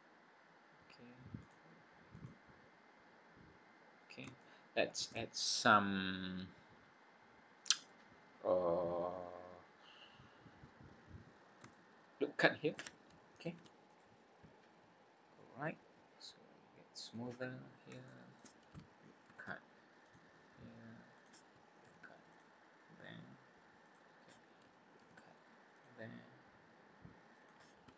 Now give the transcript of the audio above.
Okay. Okay. That's some look cut here. Okay. All right. So get smoother here. Cut here. Cut there. Okay. Cut there.